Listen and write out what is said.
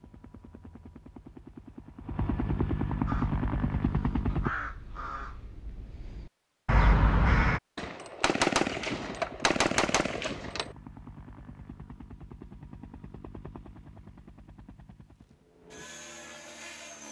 (no speech)